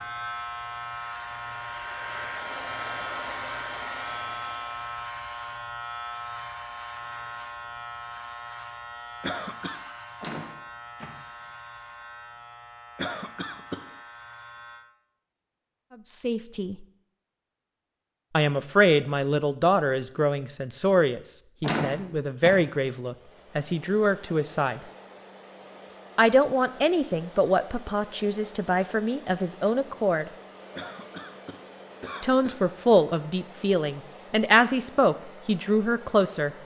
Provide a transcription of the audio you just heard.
Of safety. I am afraid my little daughter is growing censorious, he said with a very grave look as he drew her to his side. I don't want anything but what Papa chooses to buy for me of his own accord. Tones were full of deep feeling, and as he spoke, he drew her closer